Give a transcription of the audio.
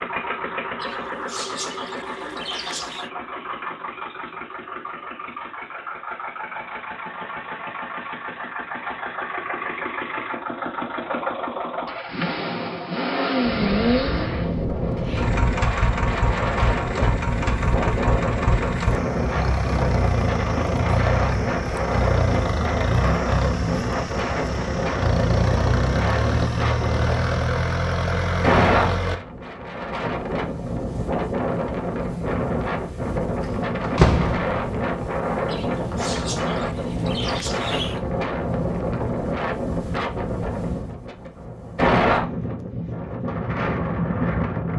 (no speech)